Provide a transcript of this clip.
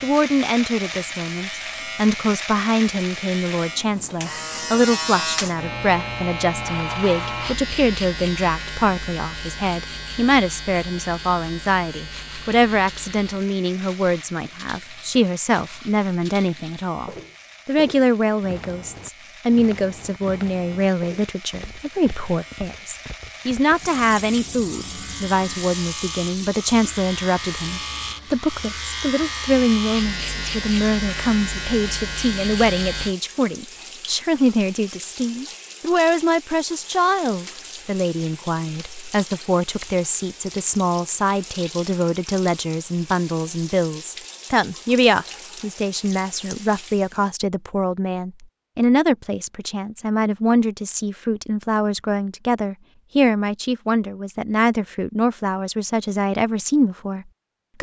The warden entered at this moment, and close behind him came the Lord Chancellor, a little flushed and out of breath, and adjusting his wig, which appeared to have been dragged partly off his head. He might have spared himself all anxiety. Whatever accidental meaning her words might have, she herself never meant anything at all. The regular railway ghosts, the ghosts of ordinary railway literature, are very poor affairs. "He's not to have any food," the Vice-Warden was beginning, but the Chancellor interrupted him. "The booklets, the little thrilling romances where the murder comes at page 15 and the wedding at page 40. Surely they are due to Steve." "But where is my precious child?" the lady inquired, as the four took their seats at the small side table devoted to ledgers and bundles and bills. "Come, you be off," the station master roughly accosted the poor old man. In another place, perchance, I might have wondered to see fruit and flowers growing together. Here my chief wonder was that neither fruit nor flowers were such as I had ever seen before.